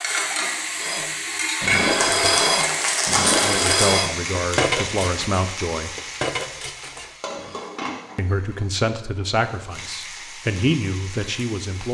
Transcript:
Regard to Florence Mountjoy, asking her to consent to the sacrifice, and he knew that she was employed